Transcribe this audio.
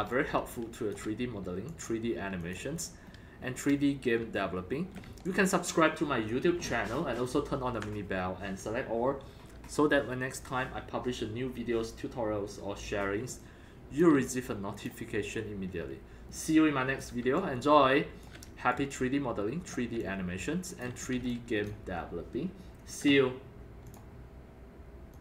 are very helpful to your 3D modeling, 3D animations, and 3D game developing. You can subscribe to my YouTube channel and also turn on the mini bell and select all, so that when next time I publish a new videos, tutorials, or sharings, you receive a notification immediately. See you in my next video. Enjoy! Happy 3D modeling, 3D animations, and 3D game developing. See you!